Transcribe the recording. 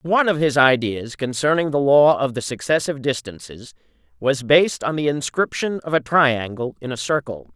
One of his ideas concerning the law of the successive distances was based on the inscription of a triangle in a circle.